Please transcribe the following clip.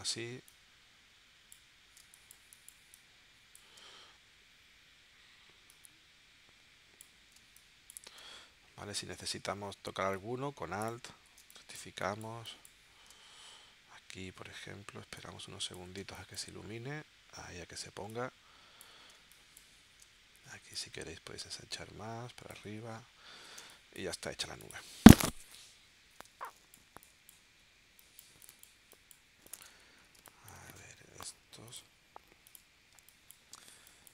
así. Vale, si necesitamos tocar alguno, con Alt, rectificamos. Aquí, por ejemplo, esperamos unos segunditos a que se ilumine, ahí a que se ponga. Aquí si queréis podéis ensanchar más, para arriba, y ya está hecha la nube. A ver, estos.